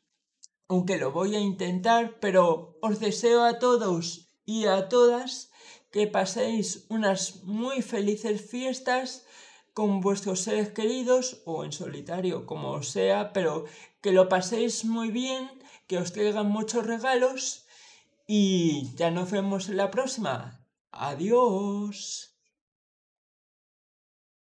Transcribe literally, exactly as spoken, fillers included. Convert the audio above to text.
aunque lo voy a intentar, pero os deseo a todos y a todas que paséis unas muy felices fiestas con vuestros seres queridos o en solitario, como sea, pero que lo paséis muy bien, que os traigan muchos regalos y ya nos vemos en la próxima. Adiós.